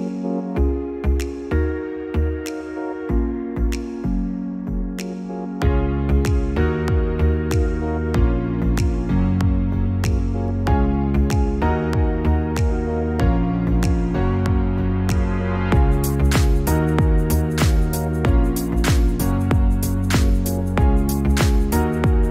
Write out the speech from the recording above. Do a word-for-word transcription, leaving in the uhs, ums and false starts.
(no speech)